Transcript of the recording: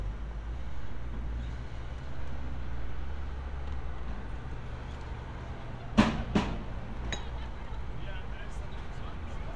(no speech)